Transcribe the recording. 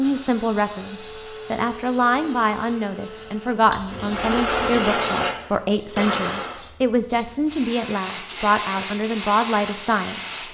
simple record that after lying by unnoticed and forgotten on some obscure bookshelf for 8 centuries, it was destined to be at last brought out under the broad light of science